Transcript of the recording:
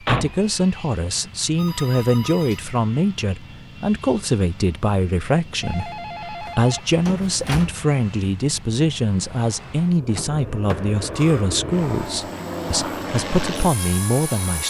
Atticus and Horace seem to have enjoyed from nature and cultivated by reflection. As generous and friendly dispositions as any disciple of the austerer schools has put upon me more than my